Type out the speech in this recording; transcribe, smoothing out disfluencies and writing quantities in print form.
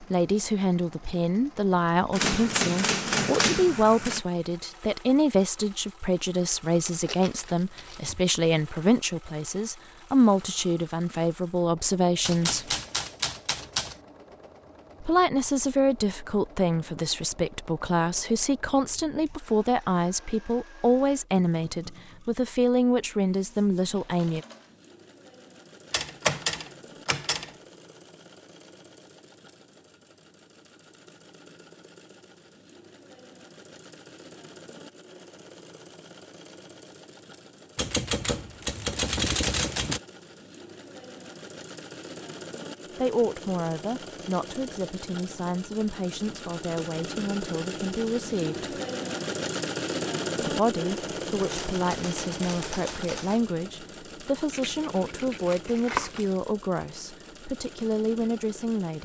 Ladies who handle the pen, the lyre, or the pencil ought to be well persuaded that any vestige of prejudice raises against them, especially in provincial places, a multitude of unfavourable observations. Politeness is a very difficult thing for this respectable class, who see constantly before their eyes people always animated with a feeling which renders them little amiable. They ought, moreover, not to exhibit any signs of impatience while they are waiting until they can be received. The body, for which politeness has no appropriate language, the physician ought to avoid being obscure or gross, particularly when addressing ladies.